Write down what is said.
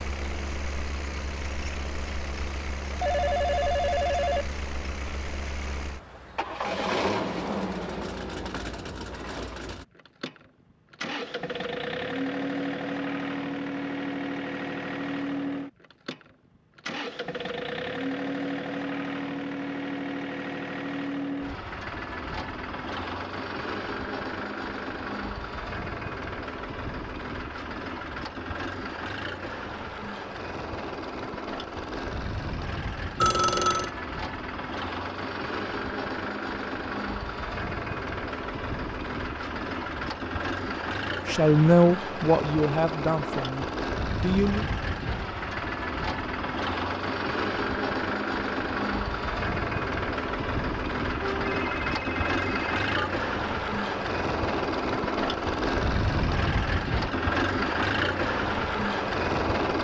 Shall know what you have done for me. Do you?